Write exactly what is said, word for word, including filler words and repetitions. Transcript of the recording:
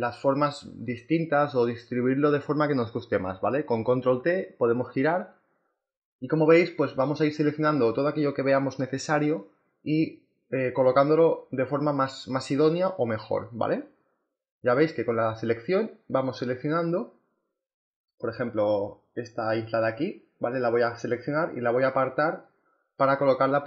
las formas distintas o distribuirlo de forma que nos guste más, ¿vale? Con control T podemos girar y como veis pues vamos a ir seleccionando todo aquello que veamos necesario y eh, colocándolo de forma más, más idónea o mejor, ¿vale? Ya veis que con la selección vamos seleccionando, por ejemplo, esta isla de aquí, ¿vale? La voy a seleccionar y la voy a apartar para colocarla